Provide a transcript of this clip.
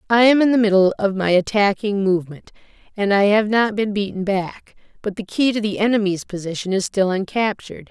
I am in the middle of my attacking movement, and I have not been beaten back, but the key to the enemy's position is still uncaptured.